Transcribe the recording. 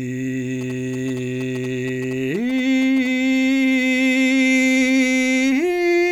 (no speech)